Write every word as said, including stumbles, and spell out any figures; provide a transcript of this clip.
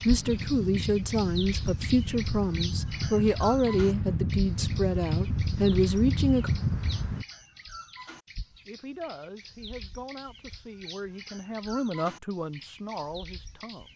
Mister Cooley showed signs of future promise, for he already had the deed spread out and was reaching a... If he does, he has gone out to see where he can have room enough to unsnarl his tongue.